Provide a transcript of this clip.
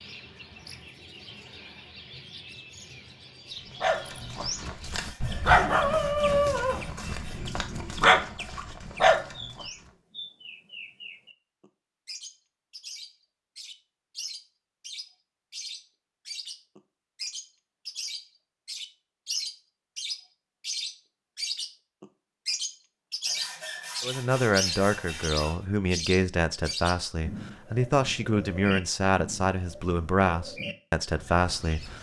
There was another and darker girl, whom he had gazed at steadfastly, and he thought she grew demure and sad at sight of his blue and brass.